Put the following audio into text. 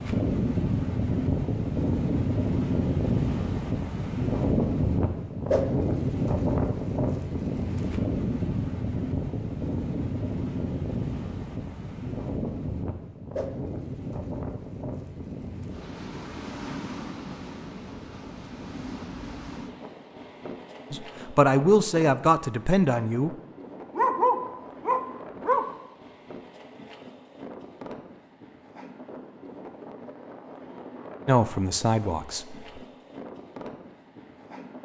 But I will say I've got to depend on you. No, from the sidewalks.